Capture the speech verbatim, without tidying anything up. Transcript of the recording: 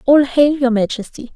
All hail, your majesty.